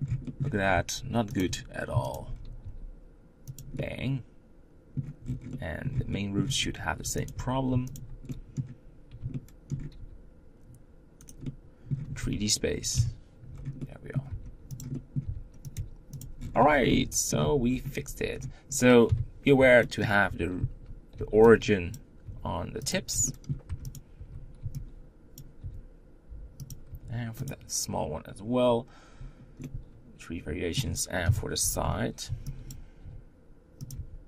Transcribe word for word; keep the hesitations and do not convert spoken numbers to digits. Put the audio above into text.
Look at that. Not good at all. Bang. And the main route should have the same problem. three D space. There we go. Alright, so we fixed it. So be aware to have the, the origin on the tips. And for that small one as well. Three variations, and for the side.